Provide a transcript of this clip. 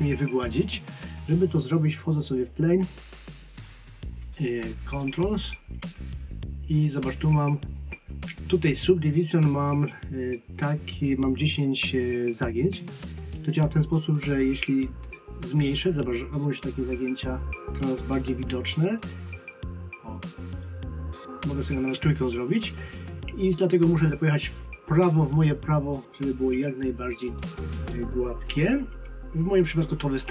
je wygładzić. Żeby to zrobić, wchodzę sobie w plane, controls i zobacz, tu mam tutaj subdivision, mam 10 zagięć. To działa w ten sposób, że jeśli zmniejszę, zobacz, robią się takie zagięcia coraz bardziej widoczne. O, mogę sobie nawet trójkę zrobić i dlatego muszę pojechać w prawo, w moje prawo, żeby było jak najbardziej gładkie. W moim przypadku to wystarczy.